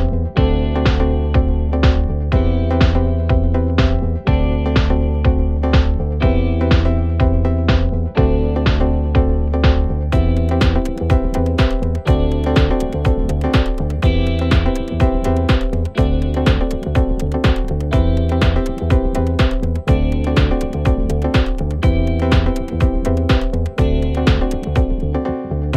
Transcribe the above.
(no speech)